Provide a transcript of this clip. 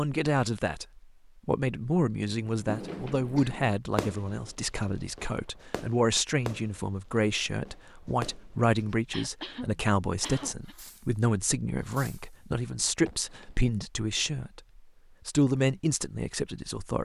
get out of that. What made it more amusing was that, although Wood had, like everyone else, discarded his coat and wore a strange uniform of grey shirt, white riding breeches and a cowboy Stetson, with no insignia of rank, not even strips pinned to his shirt, still the men instantly accepted his authority.